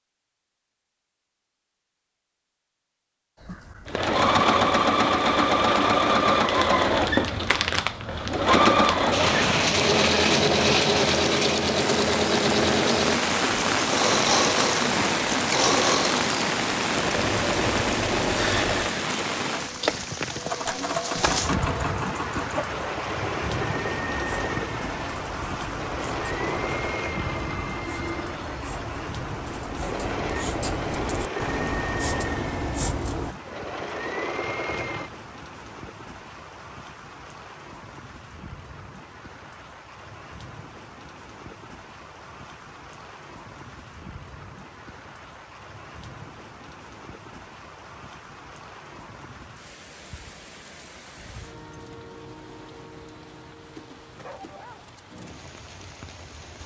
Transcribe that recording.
(no speech)